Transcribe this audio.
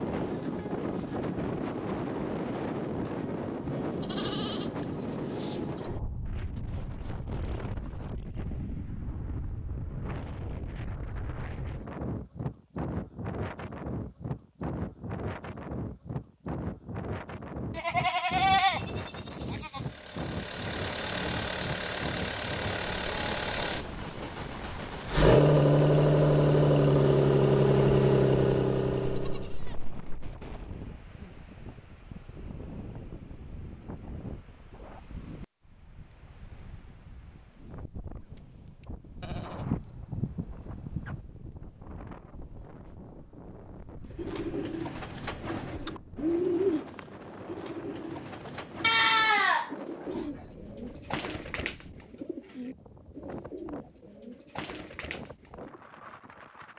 (no speech)